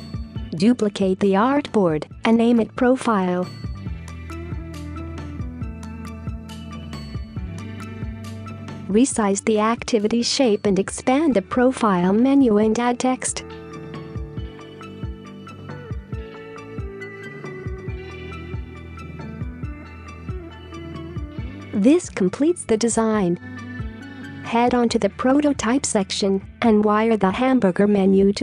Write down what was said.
Duplicate the artboard and name it Profile. Resize the activity shape and expand the profile menu and add text. This completes the design. Head on to the prototype section and wire the hamburger menu to